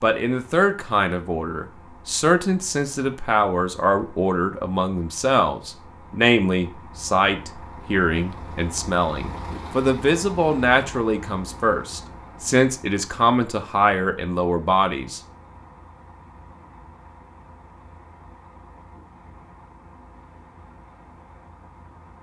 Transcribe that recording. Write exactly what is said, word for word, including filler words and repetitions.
But in the third kind of order, certain sensitive powers are ordered among themselves, namely sight, hearing, and smelling. For the visible naturally comes first, since it is common to higher and lower bodies.